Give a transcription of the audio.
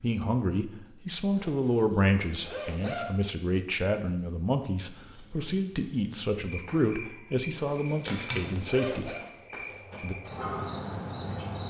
Being hungry, he swung to the lower branches and, amidst a great chattering of the monkeys, proceeded to eat such of the fruit as he saw the monkeys take in safety.